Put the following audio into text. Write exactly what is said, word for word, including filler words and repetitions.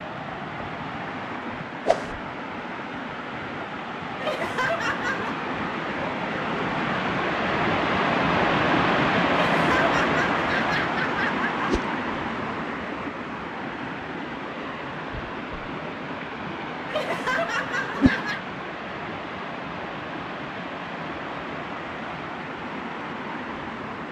(no speech)